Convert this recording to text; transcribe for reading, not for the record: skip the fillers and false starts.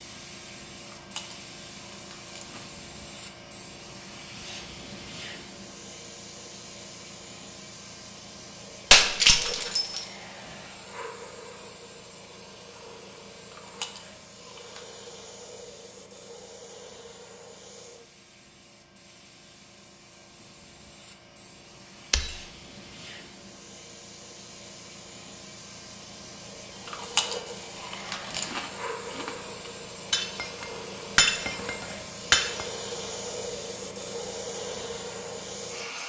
(no speech)